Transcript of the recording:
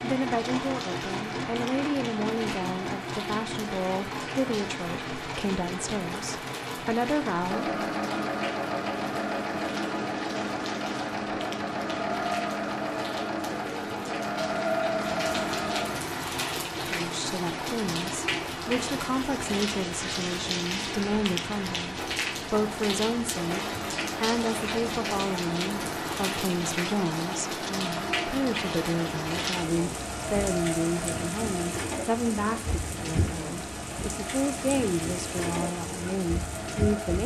Then a bedroom door opened, and a lady in a morning gown of the fashionable heliotrope came downstairs. Another row. To let things, which the complex nature of the situation demanded from him, both for his own sake and as the faithful following of plain Mr. Jones. Prior to the doorbell having fairly been taken home, stepping back to the doorbell, "It's a cool day, Mr. All-Round. Leave the